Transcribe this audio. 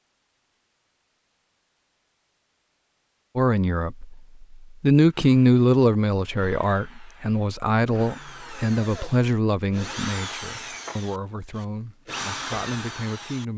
Or in Europe. The new king knew little of military art and was idle and of a pleasure-loving nature. Were overthrown, and Scotland became a kingdom